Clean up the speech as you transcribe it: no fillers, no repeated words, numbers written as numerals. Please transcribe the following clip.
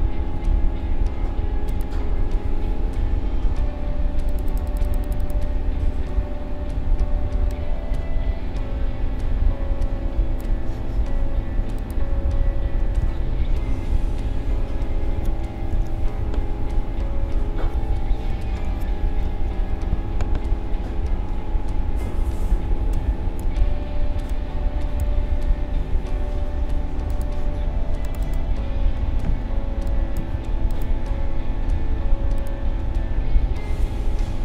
(no speech)